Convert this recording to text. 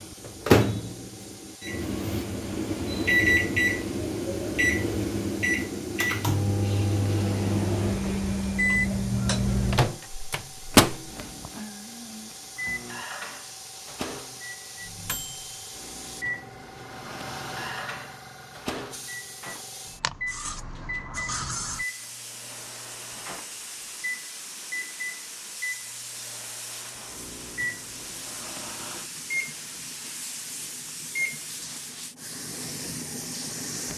(no speech)